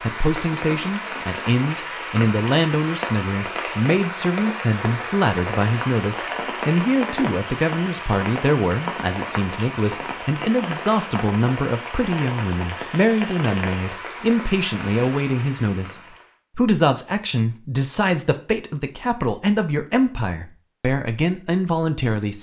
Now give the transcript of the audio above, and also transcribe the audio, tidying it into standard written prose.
at posting stations, at inns, and in the landowner's snuggery, maidservants had been flattered by his notice, and here too at the governor's party there were, as it seemed to Nicholas, an inexhaustible number of pretty young women, married and unmarried, impatiently awaiting his notice. Kutuzov's action decides the fate of the capital and of your empire. Bear again involuntarily